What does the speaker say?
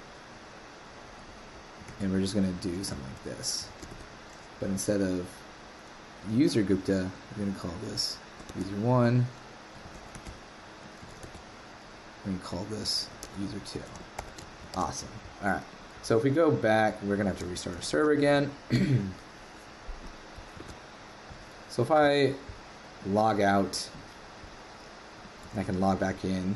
And we're just going to do something like this. But instead of user Gupta, we're going to call this user1. We're going to call this user2. Awesome. Alright. So if we go back, we're going to have to restart our server again. So if I log out, I can log back in.